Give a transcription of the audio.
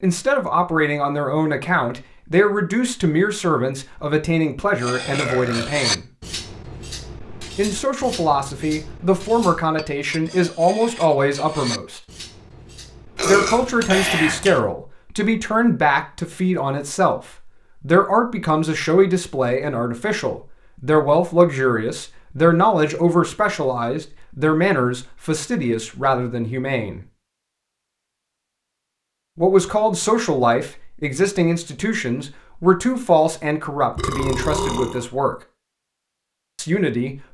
Instead of operating on their own account, they are reduced to mere servants of attaining pleasure and avoiding pain. In social philosophy, the former connotation is almost always uppermost. Their culture tends to be sterile, to be turned back to feed on itself. Their art becomes a showy display and artificial, their wealth luxurious, their knowledge over-specialized, their manners fastidious rather than humane. What was called social life, existing institutions, were too false and corrupt to be entrusted with this work. Unity